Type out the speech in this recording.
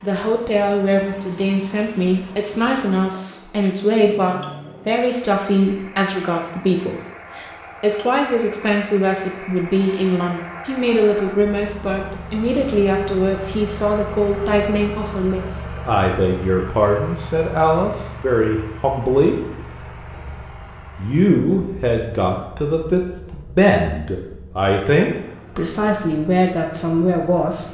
The hotel where Mr. Dane sent me, it's nice enough in its way, but very stuffy as regards the people. It's twice as expensive as it would be in London. He made a little grimace, but immediately afterwards he saw the cold tightening of her lips. "I beg your pardon," said Alice, very humbly. "You had got to the 5th bend, I think?" Precisely where that somewhere was,